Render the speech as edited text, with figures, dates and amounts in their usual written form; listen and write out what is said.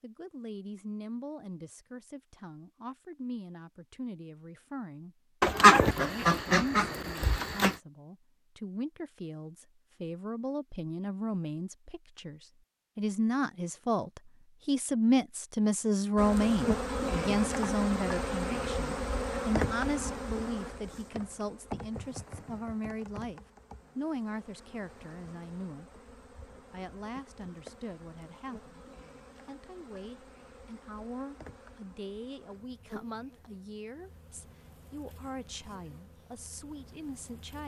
The good lady's nimble and discursive tongue offered me an opportunity of referring, as possible, to Winterfield's favorable opinion of Romayne's pictures. It is not his fault. He submits to Mrs. Romayne against his own better conviction, in the honest belief that he consults the interests of our married life. Knowing Arthur's character as I knew it, I at last understood what had happened. Can't I wait an hour, a day, a week, a month, a year? You are a child, a sweet, innocent child.